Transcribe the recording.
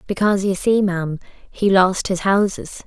Because you see, ma'am, he lost his houses.